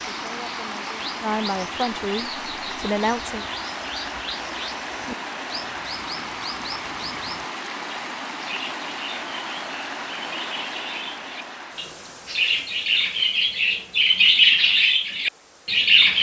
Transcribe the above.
Time by effrontery to denounce it.